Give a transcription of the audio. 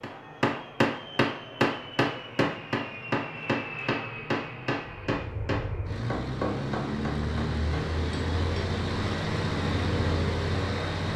(no speech)